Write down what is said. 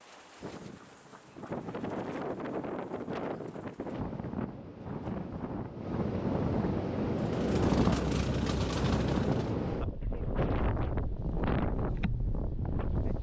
(no speech)